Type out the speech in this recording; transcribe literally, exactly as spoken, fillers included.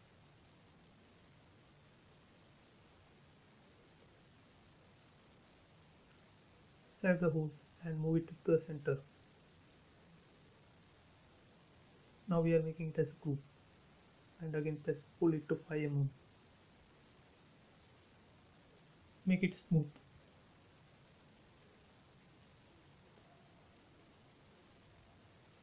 Set the hose and move it to the center. Now we are making it a screw, and again press pull it to five millimeters. Make it smooth.